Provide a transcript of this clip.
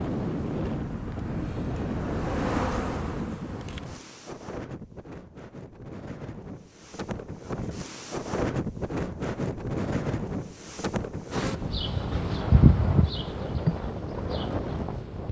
(no speech)